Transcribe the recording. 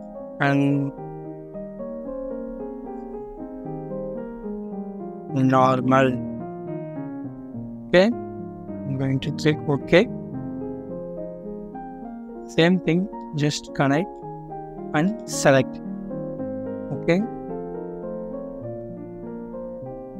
normal. Okay, I'm going to click OK. Same thing, just connect and select. Okay.